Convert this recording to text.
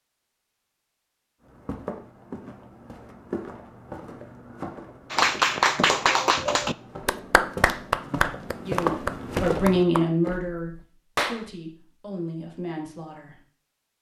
You are bringing in a murder guilty only of manslaughter.